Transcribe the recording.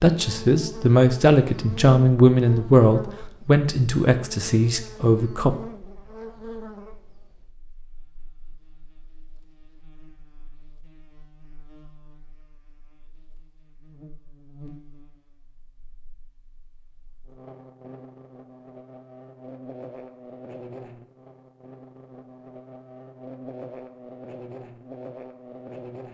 Duchesses, the most delicate and charming women in the world, went into ecstasies over Cop.